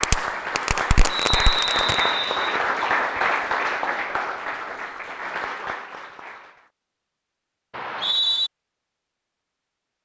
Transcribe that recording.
(no speech)